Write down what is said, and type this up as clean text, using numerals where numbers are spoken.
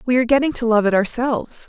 We are getting to love it ourselves.